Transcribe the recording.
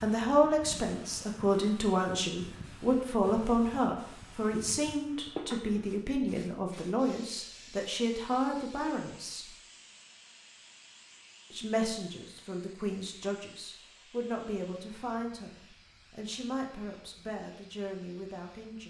and the whole expense, according to Anjou, would fall upon her, for it seemed to be the opinion of the lawyers that she had hired the Baroness. Messengers from the Queen's judges would not be able to find her, and she might perhaps bear the journey without injury.